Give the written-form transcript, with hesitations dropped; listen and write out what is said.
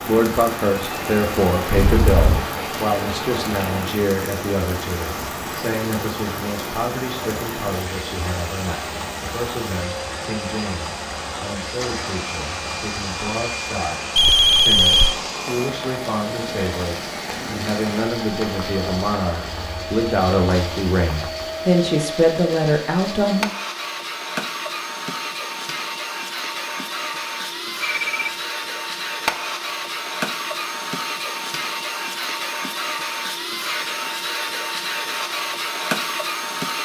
Lord Buckhurst, therefore, paid the bill, while Mistress Nell jeered at the other two, saying that this was the most poverty-stricken party that she had ever met. The first of them, King James, an absurd creature, speaking broad Scotch, timid, foolishly fond of his favorites, and having none of the dignity of a monarch, lived out a lengthy reign. Then she spread the letter out on him.